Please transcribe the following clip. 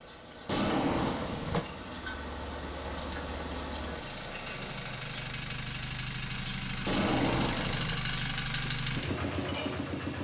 (no speech)